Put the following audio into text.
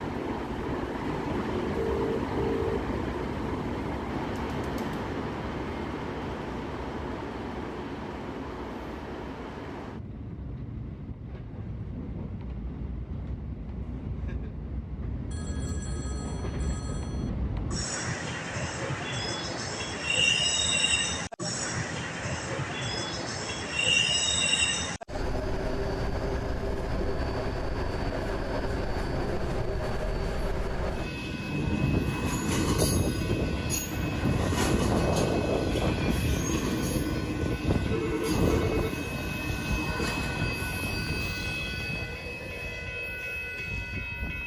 (no speech)